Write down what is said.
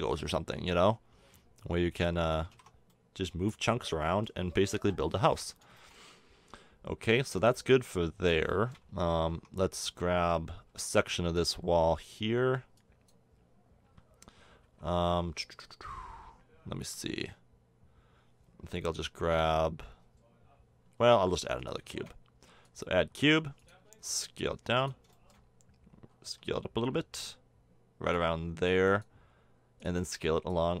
or something, you know, where you can just move chunks around and basically build a house. Okay, so that's good for there. Let's grab a section of this wall here. Let me see. I think I'll just grab, well, I'll just add another cube. So add cube, scale it down, scale it up a little bit, right around there, and then scale it along